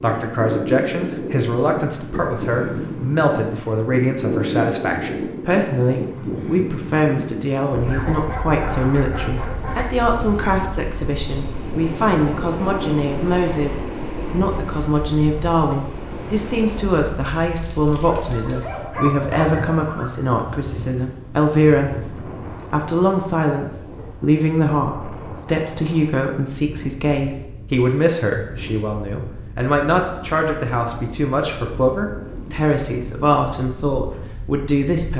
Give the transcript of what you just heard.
Dr. Carr's objections, his reluctance to part with her, melted before the radiance of her satisfaction. Personally, we prefer Mr. DL when he is not quite so military. At the Arts and Crafts exhibition, we find the cosmogony of Moses, not the cosmogony of Darwin. This seems to us the highest form of optimism we have ever come across in art criticism. Elvira, after long silence, leaving the harp, steps to Hugo and seeks his gaze. He would miss her, she well knew, and might not the charge of the house be too much for Clover? Heresies of art and thought would do this